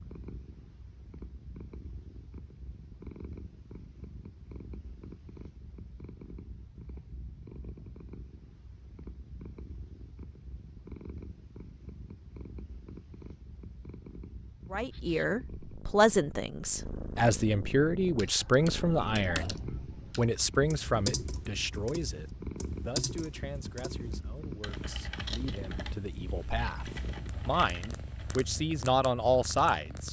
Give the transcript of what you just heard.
Right ear, pleasant things. As the impurity which springs from the iron, when it springs from it, destroys it. Thus do a transgressor's own works lead him to the evil path. Mind, which sees not on all sides,